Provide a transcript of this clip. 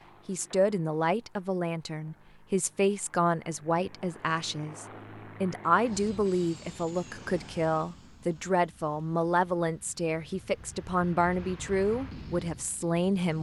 He stood in the light of a lantern, his face gone as white as ashes. And I do believe if a look could kill, the dreadful, malevolent stare he fixed upon Barnaby True would have slain him